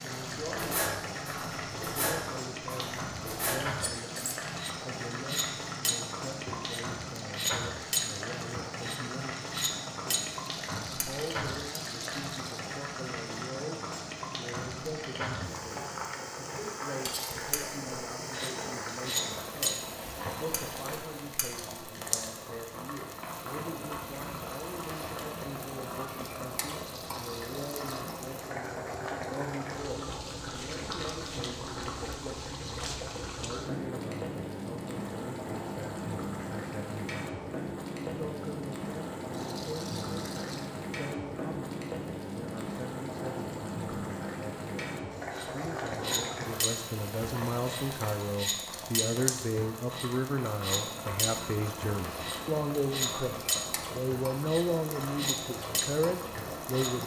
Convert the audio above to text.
Less than a dozen miles from Cairo, the others being up the River Nile, a half-day's journey. Longer than press. They were no longer needed to encourage, they would